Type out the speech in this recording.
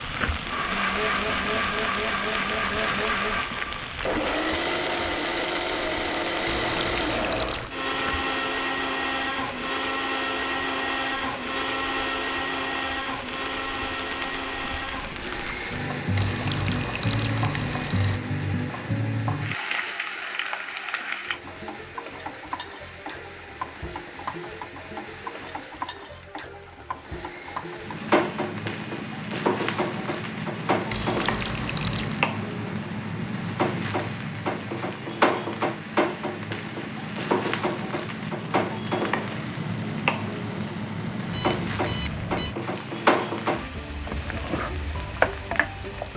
(no speech)